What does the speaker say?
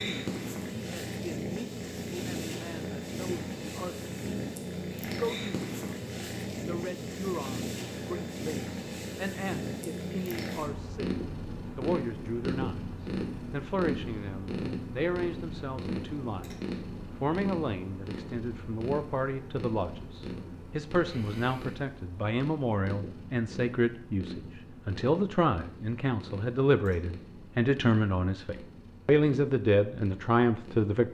The red Huron brings back and ask if any are sick. The warriors drew their knives, and flourishing them, they arranged themselves in 2 lines, forming a lane that extended from the war party to the lodges. His person was now protected by immemorial and sacred usage, until the tribe in council had deliberated and determined on his fate. Wailings of the dead and the triumph to the victor